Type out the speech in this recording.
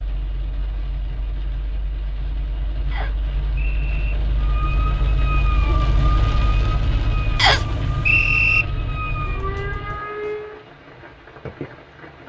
(no speech)